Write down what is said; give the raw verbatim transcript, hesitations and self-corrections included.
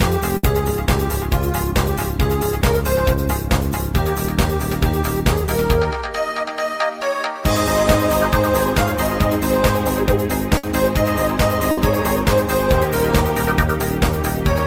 (no speech)